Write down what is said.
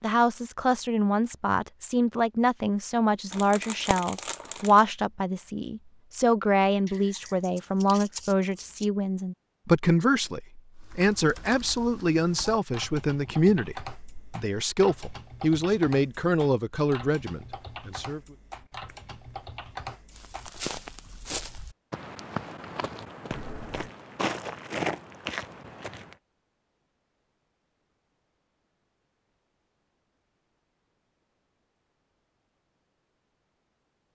The houses clustered in one spot seemed like nothing so much as larger shells, washed up by the sea. So gray and bleached were they from long exposure to sea winds. But conversely, ants are absolutely unselfish within the community. They are skillful. He was later made colonel of a colored regiment and served with...